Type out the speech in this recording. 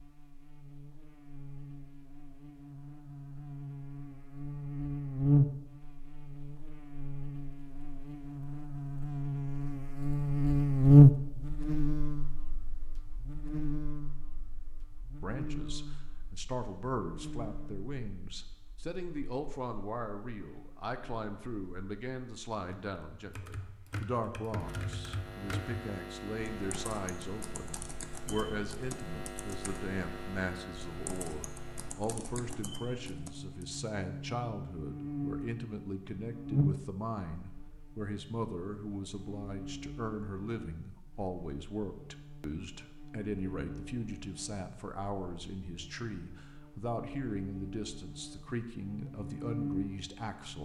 Branches and startled birds flapped their wings. Setting the Ultron wire reel, I climbed through and began to slide down gently. The dark rocks, his pickaxe laid their sides open, were as intimate as the damp masses of ore. All the first impressions of his sad childhood were intimately connected with the mine, where his mother, who was obliged to earn her living, always worked. At any rate, the fugitive sat for hours in his tree, without hearing in the distance the creaking of the ungreased axle